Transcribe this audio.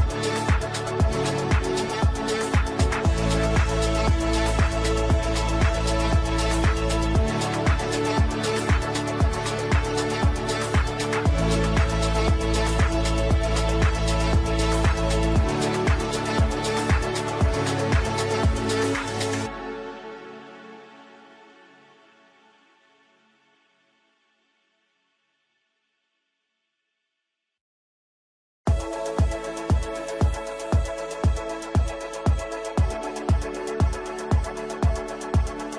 (no speech)